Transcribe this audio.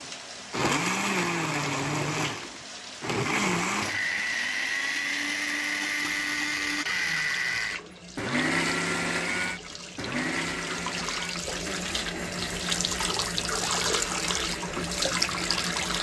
(no speech)